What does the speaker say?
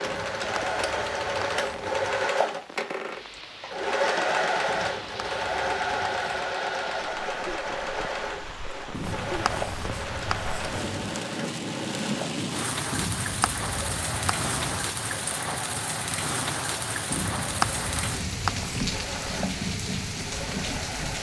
(no speech)